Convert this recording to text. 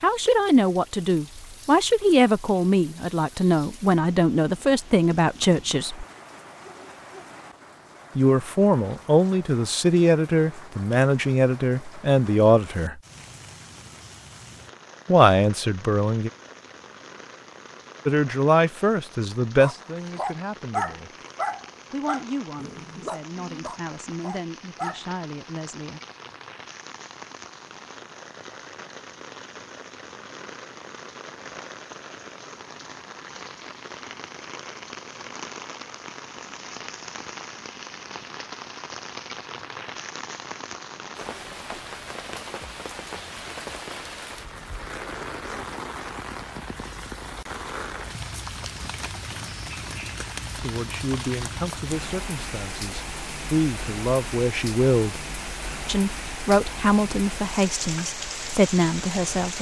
How should I know what to do? Why should he ever call me, I'd like to know, when I don't know the first thing about churches? You are formal only to the city editor, the managing editor, and the auditor. Why, answered Burlingame, July 1st is the best thing that could happen to me. We want you one, he said, nodding to Allison and then looking shyly at Leslie. She would be in comfortable circumstances, free to love where she willed. Wrote Hamilton for Hastings, said Nan to herself.